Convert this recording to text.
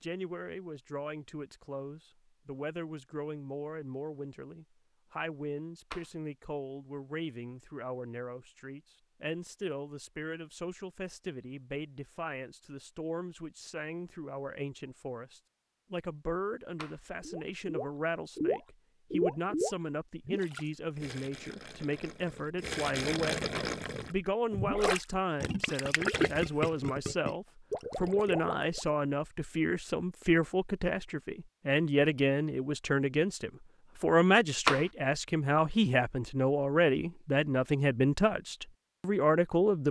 January was drawing to its close. The weather was growing more and more winterly. High winds, piercingly cold, were raving through our narrow streets, and still the spirit of social festivity bade defiance to the storms which sang through our ancient forest. Like a bird under the fascination of a rattlesnake, he would not summon up the energies of his nature to make an effort at flying away. "Begone while it is time," said others, as well as myself, for more than I saw enough to fear some fearful catastrophe. And yet again it was turned against him, for a magistrate asked him how he happened to know already that nothing had been touched. Every article of the